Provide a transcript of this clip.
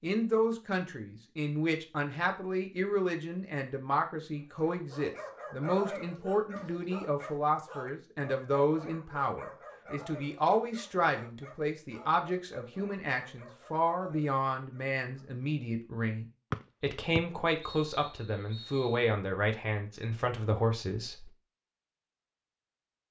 In those countries in which unhappily irreligion and democracy coexist, the most important duty of philosophers and of those in power is to be always striving to place the objects of human actions far beyond man's immediate range. It came quite close up to them and flew away on their right hands in front of the horses.